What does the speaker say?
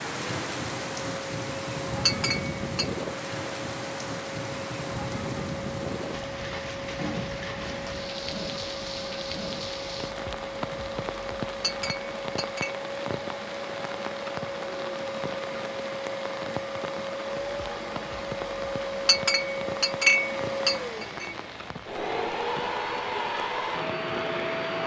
(no speech)